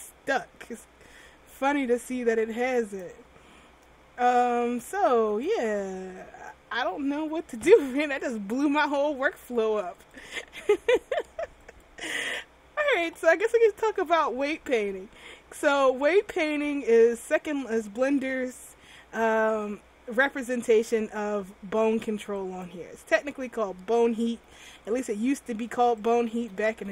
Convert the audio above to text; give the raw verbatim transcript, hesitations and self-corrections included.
stuck. It's funny to see that it hasn't. Um, so, yeah, I don't know what to do, man. That just blew my whole workflow up. Alright, so I guess we can talk about weight painting. So, weight painting is second is Blender's um, representation of bone control on here. It's technically called bone heat. At least it used to be called bone heat back in the